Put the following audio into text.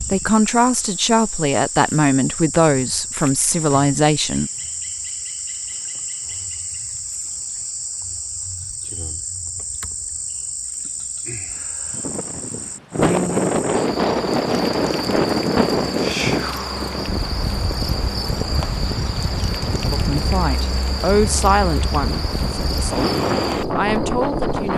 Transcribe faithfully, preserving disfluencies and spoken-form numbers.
They contrasted sharply at that moment with those from civilization. Fight. O silent one, said the soldier, I am told that you know